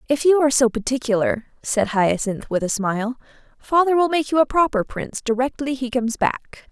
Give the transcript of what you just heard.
"If you are so particular," said Hyacinth with a smile, "Father will make you a proper prince directly he comes back."